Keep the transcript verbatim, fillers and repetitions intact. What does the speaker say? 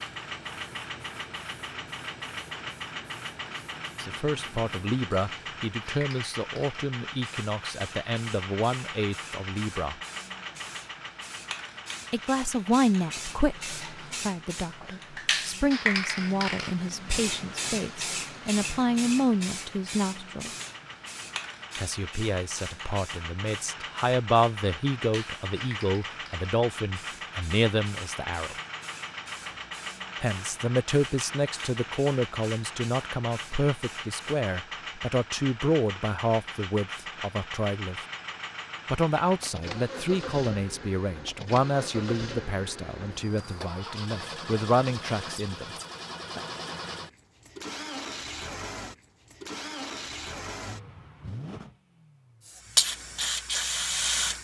The first part of Libra, he determines the autumn equinox at the end of one-eighth of Libra. A glass of wine now, quick, cried the doctor, sprinkling some water in his patient's face and applying ammonia to his nostrils. Cassiopeia is set apart in the midst, high above the he-goat of the eagle and the dolphin, and near them is the arrow. Hence, the metopes next to the corner columns do not come out perfectly square, but are too broad by half the width of a triglyph. But on the outside, let three colonnades be arranged, one as you leave the peristyle and two at the right and left, with running tracks in them.